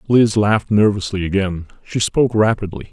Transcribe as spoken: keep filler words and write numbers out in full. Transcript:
Liz laughed nervously again. She spoke rapidly.